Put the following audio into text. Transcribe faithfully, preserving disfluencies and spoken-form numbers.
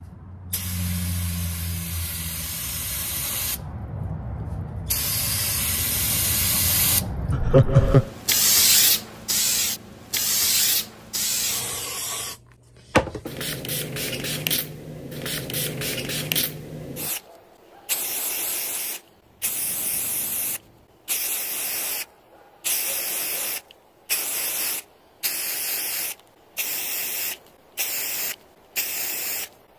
(no speech)